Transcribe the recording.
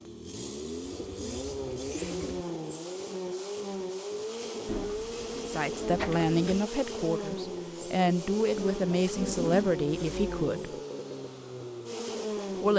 Sidestep landing in of headquarters, and do it with amazing celebrity if he could. Or